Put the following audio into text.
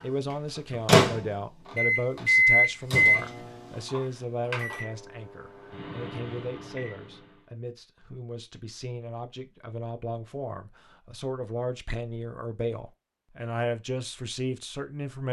It was on this account, no doubt, that a boat was detached from the bark as soon as the latter had cast anchor, and it came with 8 sailors, amidst whom was to be seen an object of an oblong form, a sort of large pannier or bale. And I have just received certain information